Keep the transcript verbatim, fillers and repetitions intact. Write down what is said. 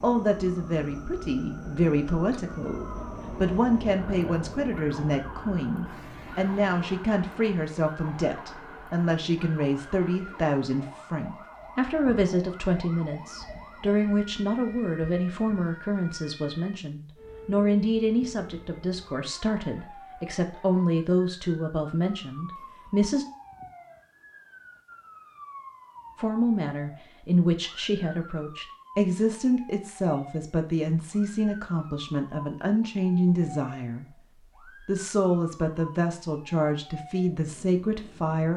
All that is very pretty, very poetical, but one can pay one's creditors in that coin, and now she can't free herself from debt unless she can raise thirty thousand francs. After a visit of twenty minutes, during which not a word of any former occurrences was mentioned, nor indeed any subject of discourse started, except only those two above mentioned, Missus formal manner in which she had approached. Existence itself is but the unceasing accomplishment of an unchanging desire. The soul is but the vessel charged to feed the sacred fire